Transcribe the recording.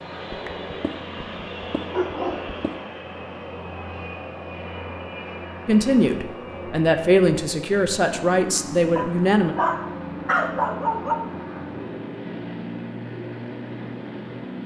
Continued, and that failing to secure such rights, they would unanimously